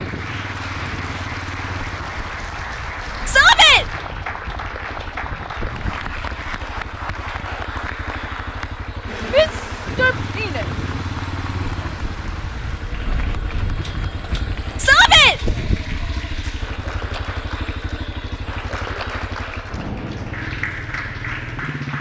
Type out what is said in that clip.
Stop it! Mr. Penis! Stop it!